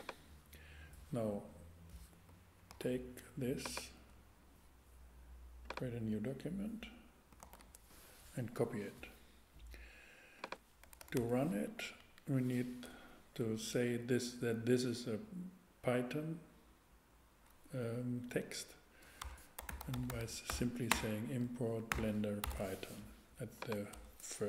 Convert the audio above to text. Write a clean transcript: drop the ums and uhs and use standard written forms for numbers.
Now take this, create a new document and copy it. To run it, we need to say that this is a Python text, and by simply saying import Blender Python at the first.